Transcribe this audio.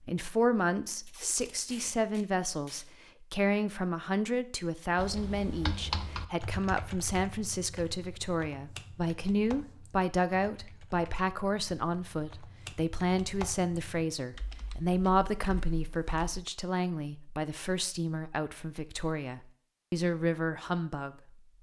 In 4 months, 67 vessels, carrying from 100 to 1,000 men each, had come up from San Francisco to Victoria. By canoe, by dugout, by packhorse, and on foot, they planned to ascend the Fraser, and they mobbed the company for passage to Langley by the first steamer out from Victoria. Fraser River humbug.